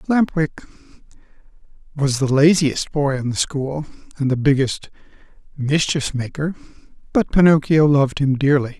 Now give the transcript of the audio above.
Lampwick was the laziest boy in the school and the biggest mischief maker, but Pinocchio loved him dearly.